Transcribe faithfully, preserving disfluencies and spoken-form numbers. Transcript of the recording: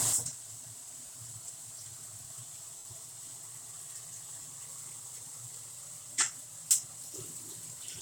(no speech)